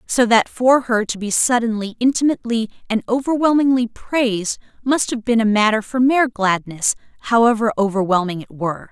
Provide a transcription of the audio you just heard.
so that for her to be suddenly, intimately, and overwhelmingly praised must have been a matter for mere gladness, however overwhelming it were.